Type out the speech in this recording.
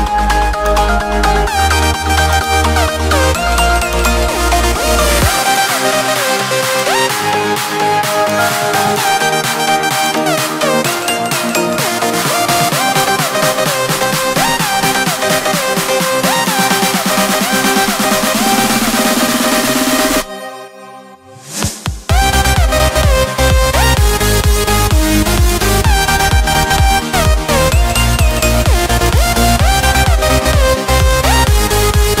(no speech)